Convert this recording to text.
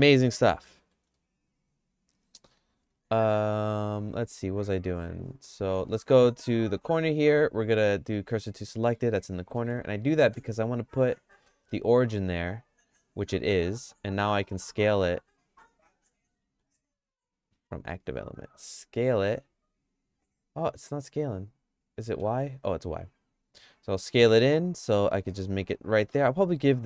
Amazing stuff. Let's see, what was I doing? So let's go to the corner here. We're gonna do cursor to selected. That's in the corner, and I do that because I want to put the origin there, which it is, and now I can scale it from active element. Scale it. Oh, it's not scaling. Is it Y? Oh, it's Y. So I'll scale it in so I could just make it right there. I'll probably give